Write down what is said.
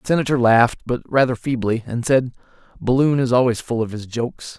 Senator laughed, but rather feebly, and said, "Balloon is always full of his jokes."